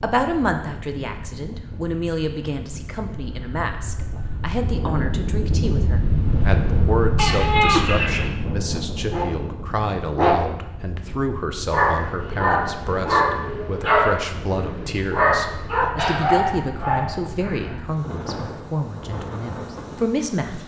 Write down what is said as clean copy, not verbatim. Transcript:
About a month after the accident, when Amelia began to see company in a mask, I had the honor to drink tea with her. At the word self-destruction, Mrs. Chiffield cried aloud and threw herself on her parents' breast with a fresh flood of tears. As to be guilty of a crime so very incongruous with former gentle manners. For Miss Matthews